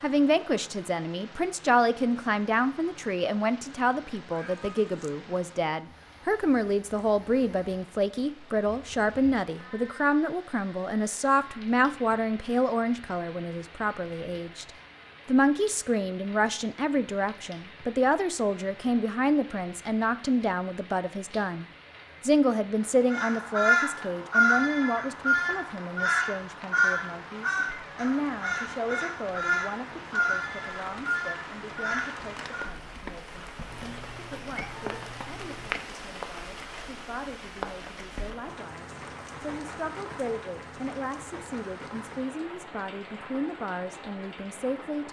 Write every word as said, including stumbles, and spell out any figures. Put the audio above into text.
Having vanquished his enemy, Prince Jollykin climbed down from the tree and went to tell the people that the Gigaboo was dead. Herkimer leads the whole breed by being flaky, brittle, sharp, and nutty, with a crumb that will crumble and a soft, mouth-watering pale orange color when it is properly aged. The monkey screamed and rushed in every direction, but the other soldier came behind the prince and knocked him down with the butt of his gun. Zingle had been sitting on the floor of his cage and wondering what was to become of him in this strange country of monkeys, and now, to show his authority, one of the people took a long stick and began to poke the prince to make him speak at once, for and the prince was notified his body could be made to do so likewise. So he struggled bravely, and at last succeeded in squeezing his body between the bars and leaping safely to